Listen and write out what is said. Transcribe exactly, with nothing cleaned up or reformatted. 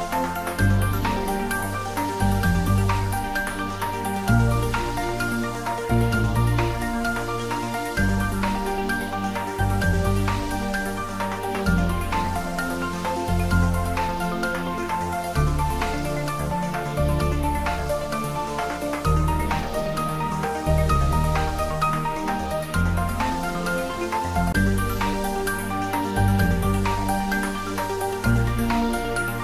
(no speech)